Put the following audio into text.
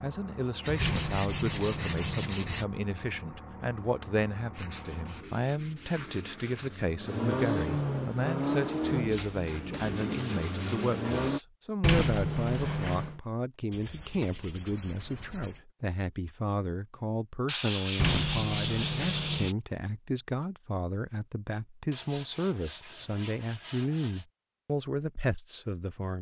As an illustration of how a good worker may suddenly become inefficient, and what then happens to him, I am tempted to give the case of McGarry, a man 32 years of age and an inmate of the workhouse. Somewhere about 5 o'clock, Pod came into camp with a good mess of trout. The happy father called personally on Pod and asked him to act as godfather at the baptismal service Sunday afternoon. Animals were the pests of the farm.